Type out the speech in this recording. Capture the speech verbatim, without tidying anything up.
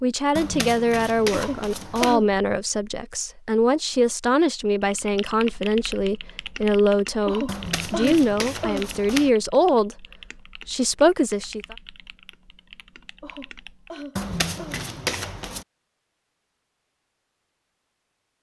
We chatted together at our work on all manner of subjects, and once she astonished me by saying confidentially, in a low tone, "Do you know I am thirty years old?" She spoke as if she thought...